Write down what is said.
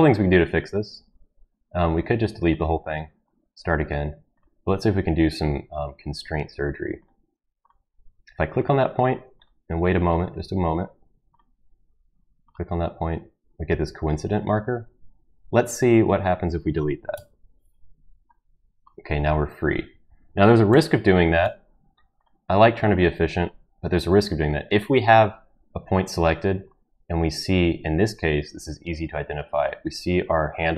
Things we can do to fix this. We could just delete the whole thing, start again. But let's see if we can do some constraint surgery. If I click on that point and wait a moment, just a moment, click on that point, we get this coincident marker. Let's see what happens if we delete that. Okay, now we're free. Now there's a risk of doing that. I like trying to be efficient, but there's a risk of doing that. If we have a point selected and we see, in this case, this is easy to identify, we see our handle